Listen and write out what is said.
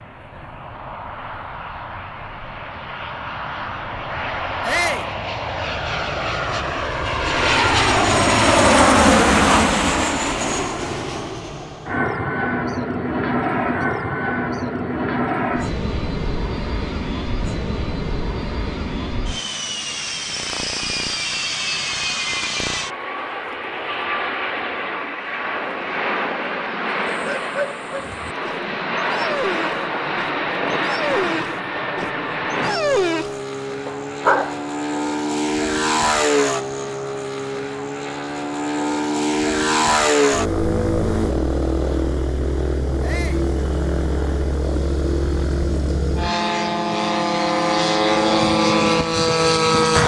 (no speech)